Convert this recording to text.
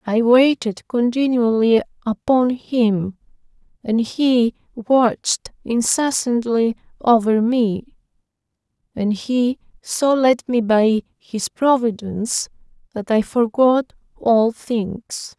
I waited continually upon him, and he watched incessantly over me. And he so led me by his providence that I forgot all things.